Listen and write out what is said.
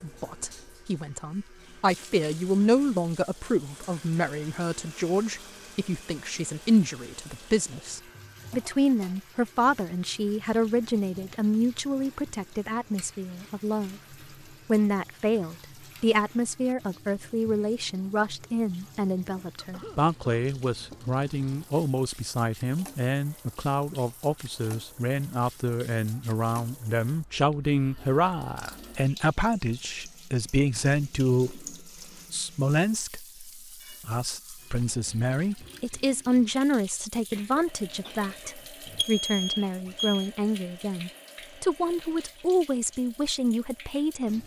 But, he went on, I fear you will no longer approve of marrying her to George if you think she's an injury to the business. Between them, her father and she had originated a mutually protective atmosphere of love. When that failed, the atmosphere of earthly relation rushed in and enveloped her. Barclay was riding almost beside him, and a cloud of officers ran after and around them, shouting, "Hurrah! An appendage is being sent to Smolensk?" asked Princess Mary. "It is ungenerous to take advantage of that," returned Mary, growing angry again. "To one who would always be wishing you had paid him